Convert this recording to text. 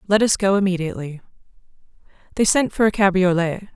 Let us go immediately." They sent for a cabriolet,